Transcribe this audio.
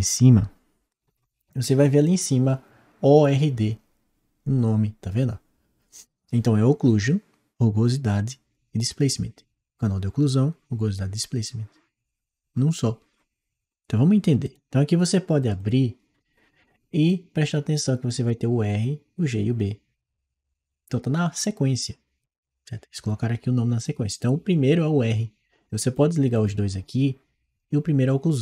em cima, você vai ver ali em cima ORD, o nome, tá vendo? Então é Occlusion, rugosidade e displacement. Canal de oclusão, rugosidade e displacement. Num só. Então vamos entender. Então aqui você pode abrir e prestar atenção que você vai ter o R, o G e o B. Então tá na sequência. Certo? Eles colocaram aqui o nome na sequência. Então o primeiro é o R. Você pode desligar os dois aqui e o primeiro é a oclusão.